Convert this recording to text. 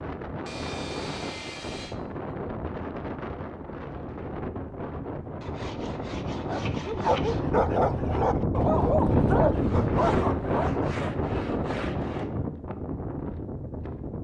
(no speech)